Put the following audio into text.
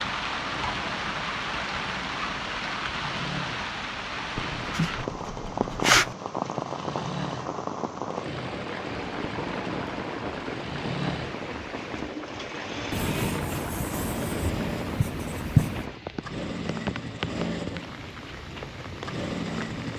(no speech)